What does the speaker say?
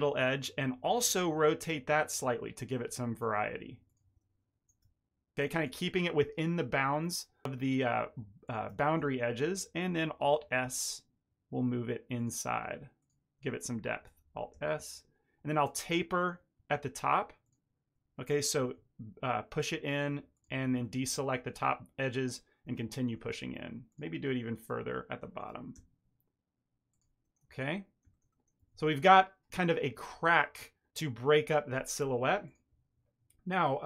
edge and also rotate that slightly to give it some variety. Okay, kind of keeping it within the bounds of the boundary edges, and then Alt-S will move it inside, give it some depth. Alt-S, and then I'll taper at the top. Okay, so push it in and then deselect the top edges and continue pushing in. Maybe do it even further at the bottom. Okay, so we've got kind of a crack to break up that silhouette. Now,